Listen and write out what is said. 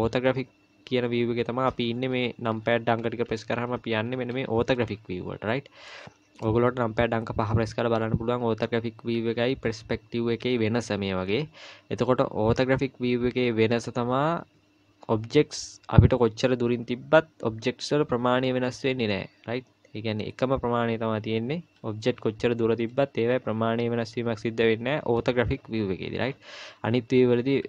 ඕතෝග්‍රැෆික් කියන view එකේ තමයි අපි ඉන්නේ මේ numpad අංක ටික press කරාම අපි යන්නේ මෙන්න මේ orthographic view වලට right ඔයගොල්ලෝට numpad අංක 5 press කරලා බලන්න පුළුවන් orthographic view එකයි perspective එකේ වෙනස මේ වගේ එතකොට orthographic view එකේ වෙනස තමයි objects අපිට කොච්චර දුරින් තිබ්බත් objects වල ප්‍රමාණය වෙනස් වෙන්නේ නැහැ right ඒ කියන්නේ එකම ප්‍රමාණය තමයි තියෙන්නේ object කොච්චර දුර තිබ්බත් ඒවයි ප්‍රමාණය වෙනස් වීමක් සිද්ධ වෙන්නේ නැහැ orthographic view එකේදී right අනිත් view වලදී